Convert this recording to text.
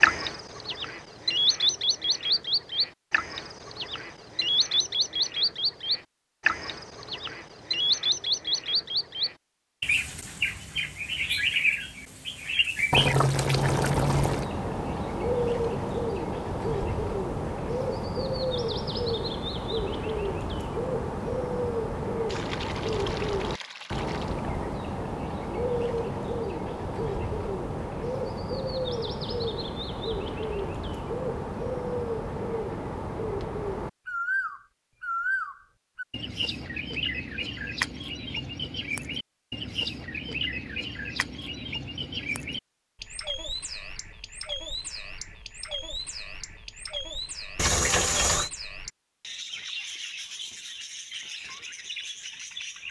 (no speech)